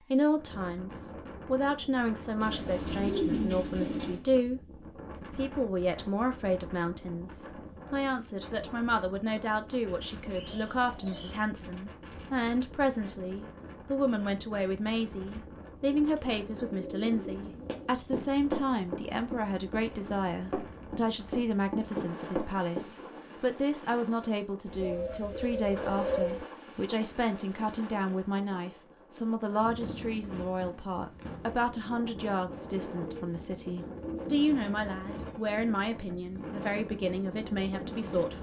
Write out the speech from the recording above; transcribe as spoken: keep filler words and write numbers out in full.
In old times, without knowing so much of their strangeness and awfulness as we do, people were yet more afraid of mountains. I answered that my mother would no doubt do what she could to look after Missus Hanson, and presently the woman went away with Maisie, leaving her papers with Mr. Lindsey. At the same time the Emperor had a great desire that I should see the magnificence of his palace, but this I was not able to do till three days after, which I spent in cutting down with my knife some of the largest trees in the royal park, about a hundred yards distant from the city. Do you know, my lad, where, in my opinion, the very beginning of it may have to be sought for?